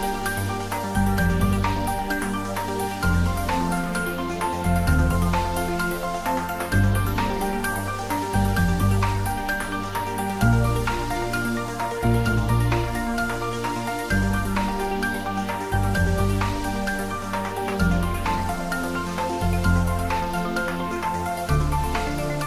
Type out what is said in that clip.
(no speech)